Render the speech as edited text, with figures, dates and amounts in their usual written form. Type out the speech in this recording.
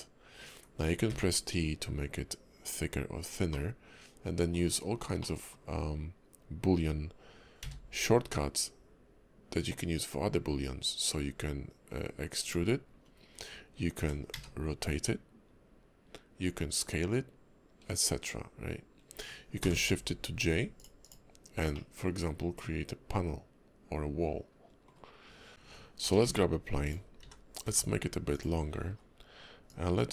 Now you can press T to make it thicker or thinner, and then use all kinds of Boolean shortcuts that you can use for other booleans. So you can extrude it, you can rotate it, you can scale it, etc. Right? You can shift it to J and, for example, create a panel or a wall. So let's grab a plane, let's make it a bit longer, and let's